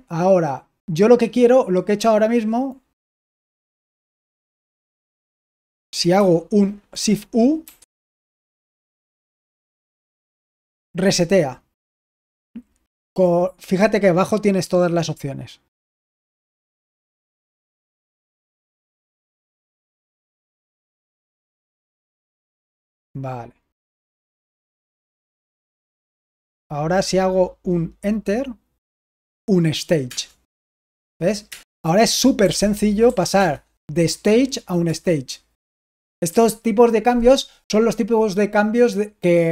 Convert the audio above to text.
Ahora, yo lo que quiero, lo que he hecho ahora mismo, si hago un Shift U, resetea. Fíjate que abajo tienes todas las opciones. Vale. Ahora si hago un Enter, un Stage. ¿Ves? Ahora es súper sencillo pasar de Stage a un Stage. Estos tipos de cambios son los tipos de cambios que